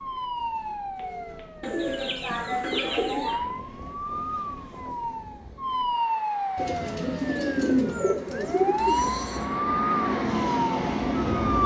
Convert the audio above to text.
(no speech)